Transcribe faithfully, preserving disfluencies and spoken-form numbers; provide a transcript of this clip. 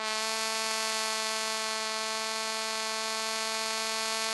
(no speech)